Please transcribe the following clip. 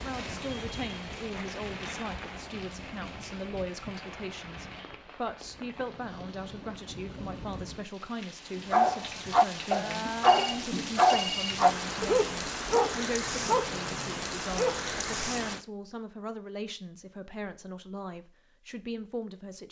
Ralph still retained all his old dislike of the steward's accounts and the lawyer's consultations, but he felt bound, out of gratitude for my father's special kindness to him since his return to England, to be constrained on his own inclinations, and go strictly as he was desired. Her parents, or some of her other relations, if her parents are not alive, should be informed of her situation.